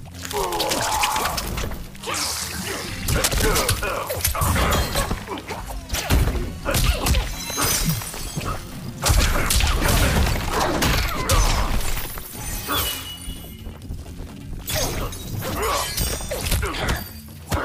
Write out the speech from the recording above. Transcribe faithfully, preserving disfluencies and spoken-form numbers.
(no speech)